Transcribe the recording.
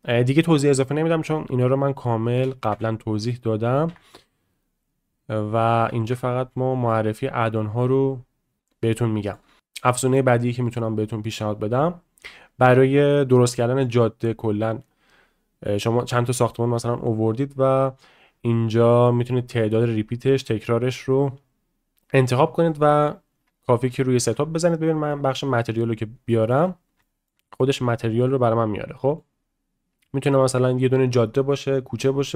دیگه توضیح اضافه نمیدم چون اینا رو من کامل قبلا توضیح دادم و اینجا فقط ما معرفی ادان ها رو بهتون میگم. افزونه بعدی که میتونم بهتون پیشنهاد بدم برای درست کردن جاده، کلا شما چند تا ساختمان مثلا آوردید و اینجا میتونید تعداد ریپیتش، تکرارش رو انتخاب کنید و کافی که روی ستاپ بزنید. ببین من بخش متریال رو که بیارم خودش متریال رو برای من میاره. خب میتونه مثلا یه دونه جاده باشه، کوچه باشه